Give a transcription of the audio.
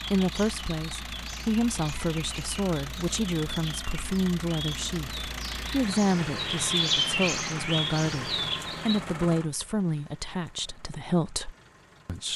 In the first place, he himself furbished a sword, which he drew from its perfumed leather sheath. He examined it to see if its hilt was well guarded, and if the blade was firmly attached to the hilt.